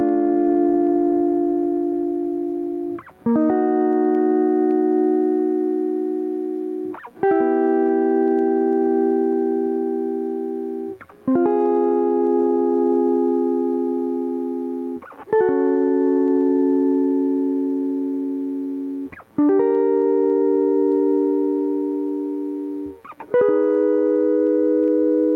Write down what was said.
(no speech)